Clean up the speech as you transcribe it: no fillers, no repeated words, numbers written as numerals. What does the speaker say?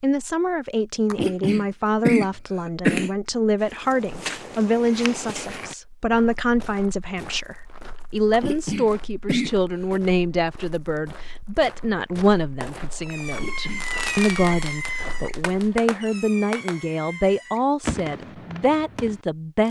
In the summer of 1880, my father left London and went to live at Harding, a village in Sussex, but on the confines of Hampshire. 11 storekeepers' children were named after the bird, but not one of them could sing a note in the garden. But when they heard the nightingale, they all said, "That is the best